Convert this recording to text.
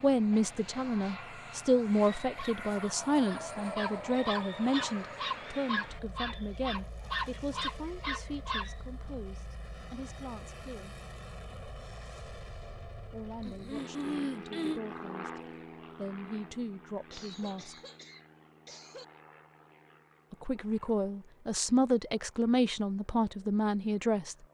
When Mr. Challoner, still more affected by the silence than by the dread I have mentioned, turned to confront him again, it was to find his features composed and his glance clear. Orlando watched him until the door closed. Then he too dropped his mask. A quick recoil, a smothered exclamation on the part of the man he addressed,